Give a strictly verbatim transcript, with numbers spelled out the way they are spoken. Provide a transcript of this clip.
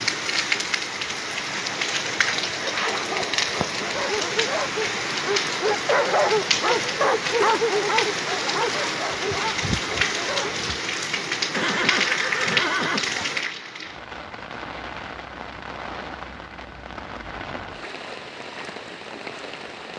(no speech)